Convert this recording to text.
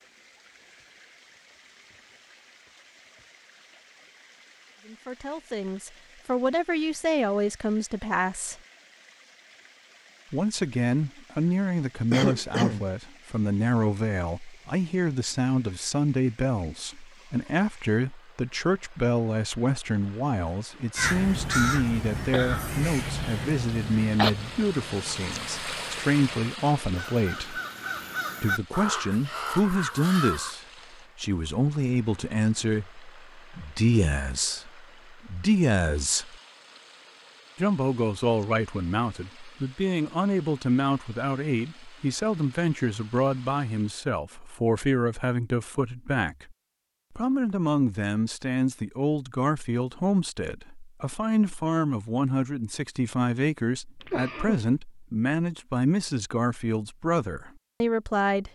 And foretell things, for whatever you say always comes to pass. Once again, on nearing the Camillus outlet from the narrow vale, I hear the sound of Sunday bells, and after the church bell last western whiles, it seems to me that their notes have visited me amid beautiful scenes, strangely often of late. To the question, who has done this, she was only able to answer, Diaz. Diaz. Jumbo goes all right when mounted, but being unable to mount without aid, he seldom ventures abroad by himself, for fear of having to foot it back. Prominent among them stands the old Garfield homestead, a fine farm of 165 acres, at present managed by Mrs. Garfield's brother. He replied,